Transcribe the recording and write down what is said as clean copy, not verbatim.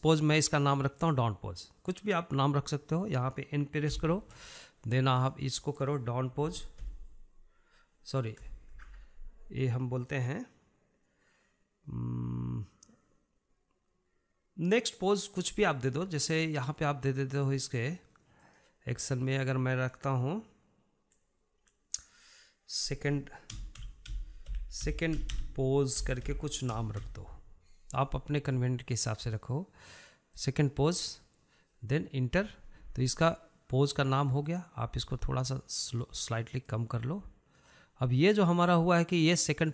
Suppose मैं इसका नाम रखता हूँ डॉन पोज, कुछ भी आप नाम रख सकते हो। यहाँ पे एन प्रेस करो, देन आप इसको करो डॉन पोज, सॉरी ये हम बोलते हैं नेक्स्ट पोज, कुछ भी आप दे दो। जैसे यहाँ पे आप दे देते हो इसके एक्शन में, अगर मैं रखता हूँ सेकंड पोज करके कुछ नाम रख दो, आप अपने कन्वेंट के हिसाब से रखो। सेकंड पोज, देन इंटर, तो इसका पोज का नाम हो गया। आप इसको थोड़ा सा स्लाइटली कम कर लो। अब ये जो हमारा हुआ है कि ये सेकंड